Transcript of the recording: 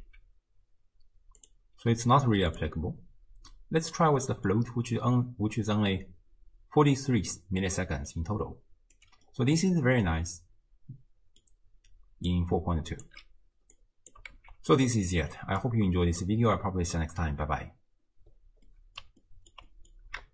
So it's not really applicable. Let's try with the float, which is only 43 milliseconds in total. So this is very nice in 4.2. So this is it. I hope you enjoyed this video. I'll probably see you next time. Bye bye.